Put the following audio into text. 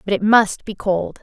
but it must be cold.